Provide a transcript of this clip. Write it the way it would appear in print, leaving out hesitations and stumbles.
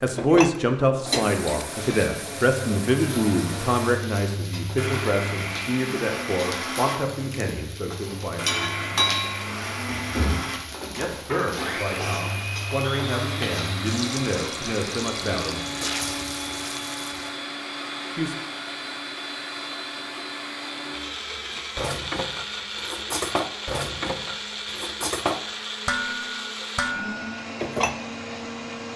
As the boys jumped off the slidewalk, a cadet, dressed in the vivid blue Tom recognized as the official dress of the Senior Cadet Corps, walked up to the Kenny and spoke to him quietly. "Yes, sir," replied Tom, wondering how the man didn't even know so much about him.